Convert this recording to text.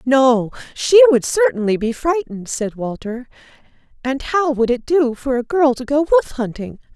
"No, she would certainly be frightened," said Walter. "And how would it do for a girl to go wolf hunting?"